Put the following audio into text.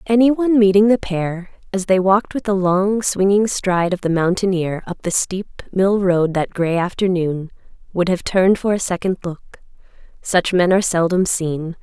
Anyone meeting the pair, as they walked with the long, swinging stride of the mountaineer up the steep mill road that gray afternoon, would have turned for a second look. Such men are seldom seen,